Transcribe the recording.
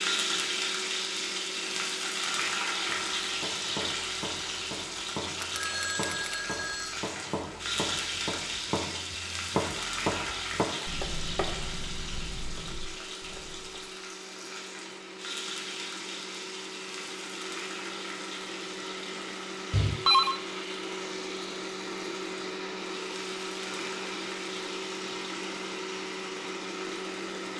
(no speech)